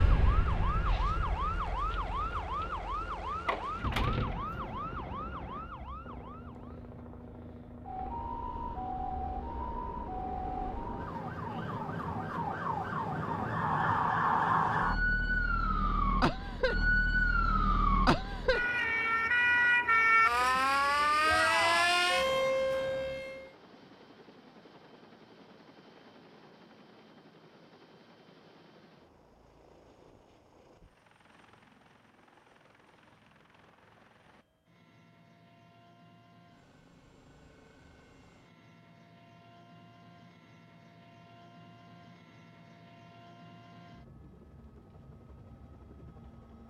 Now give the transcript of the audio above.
(no speech)